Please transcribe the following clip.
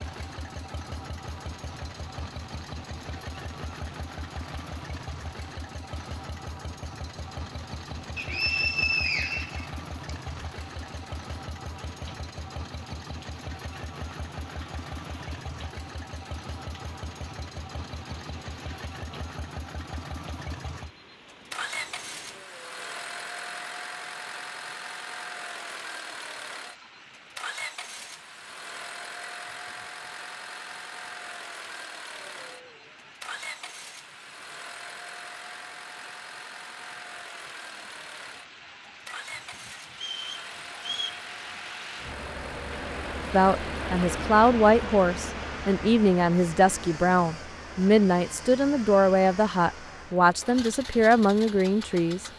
About on his cloud-white horse, and evening on his dusky brown. Midnight stood in the doorway of the hut, watched them disappear among the green trees,